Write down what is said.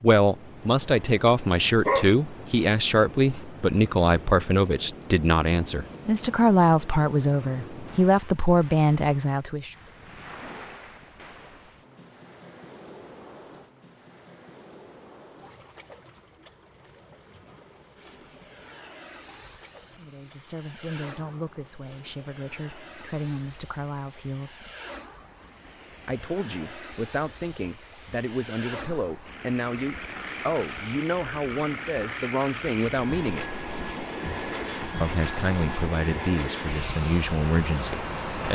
"Well, must I take off my shirt too?" he asked sharply, but Nikolai Parfenovich did not answer. Mr. Carlyle's part was over. He left the poor banned exile to his The servants' windows don't look this way, shivered Richard, treading on Mr. Carlyle's heels. "I told you, without thinking, that it was under the pillow, and now you... Oh, you know how one says the wrong thing without meaning it." Love has kindly provided these for this unusual emergency.